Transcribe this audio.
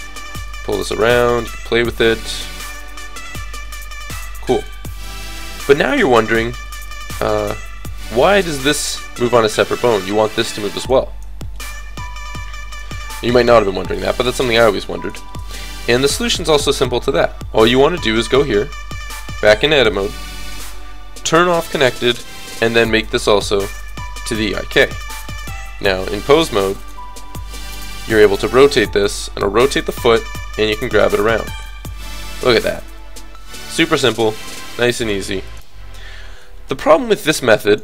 Pull this around, play with it. Cool. But now you're wondering, why does this move on a separate bone? You want this to move as well. You might not have been wondering that, but that's something I always wondered. And the solution's also simple to that. All you want to do is go here, back in edit mode, turn off connected, and then make this also to the EIK. Now in pose mode, you're able to rotate this, and it'll rotate the foot, and you can grab it around. Look at that. Super simple, nice and easy. The problem with this method